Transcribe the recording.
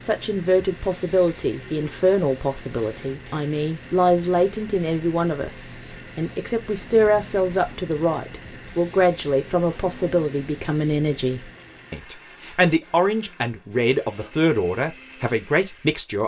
Such inverted possibility, the infernal possibility, I mean, lies latent in every one of us, and except we stir ourselves up to the right, will gradually from a possibility become an energy. And the orange and red of the third order have a great mixture